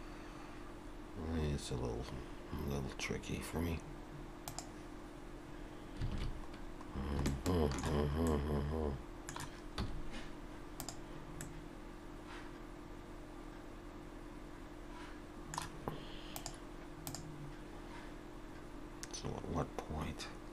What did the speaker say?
It's a little tricky for me. So at what point